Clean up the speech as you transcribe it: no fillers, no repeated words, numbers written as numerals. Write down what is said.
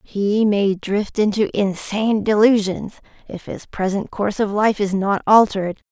He may drift into insane delusions if his present course of life is not altered.